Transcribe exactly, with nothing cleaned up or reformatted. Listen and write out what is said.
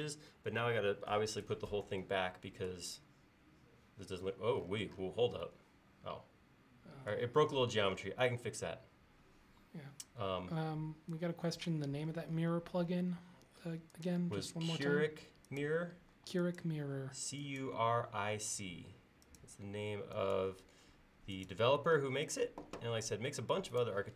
But now I gotta obviously put the whole thing back because this doesn't look, oh, wait, well, hold up. Oh. oh. All right, it broke a little geometry. I can fix that. Yeah. Um, um, we got a question, the name of that mirror plugin uh, again, was just one more Curic time. Mirror? Curic Mirror. C U R I C. It's the name of the developer who makes it. And like I said, makes a bunch of other architecture.